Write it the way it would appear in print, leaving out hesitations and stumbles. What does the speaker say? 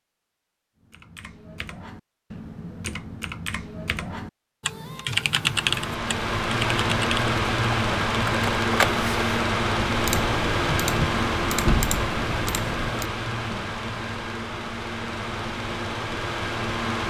(no speech)